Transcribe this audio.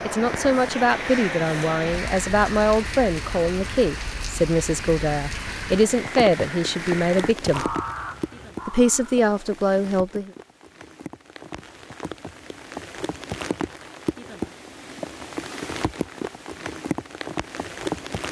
"It's not so much about Biddy that I'm worrying as about my old friend Colin McKee," said Mrs. Gildea. "It isn't fair that he should be made a victim." The piece of the afterglow held the...